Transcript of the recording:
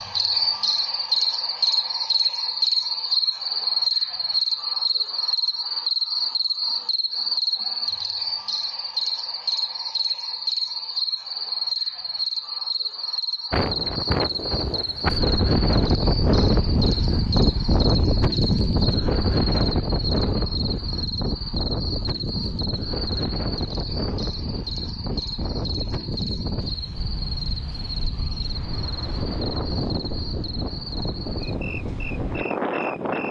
(no speech)